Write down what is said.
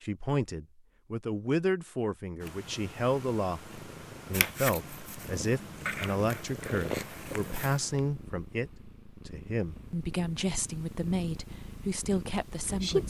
She pointed with a withered forefinger which she held aloft, and he felt as if an electric current were passing from it to him. And began jesting with the maid, who still kept the semblance